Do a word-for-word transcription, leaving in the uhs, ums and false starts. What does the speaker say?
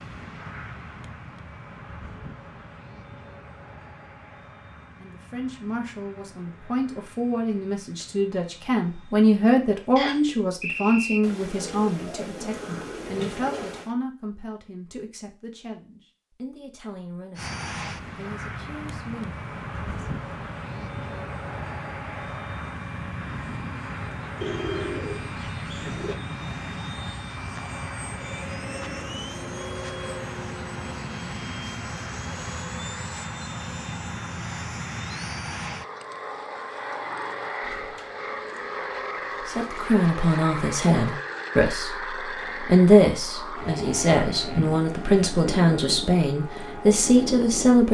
And the French marshal was on the point of forwarding the message to the Dutch camp when he heard that Orange was advancing with his army to attack him, and he felt that honor compelled him to accept the challenge. In the Italian Renaissance, there was a curious movement. Set the crown upon Arthur's head, Bruce. And this, as he says, in one of the principal towns of Spain, the seat of a celebrated